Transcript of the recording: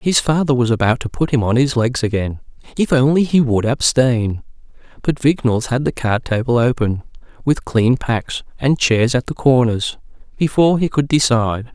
His father was about to put him on his legs again. If only he would abstain. But Vignoles had the card table open, with clean packs and chairs at the corners, before he could decide.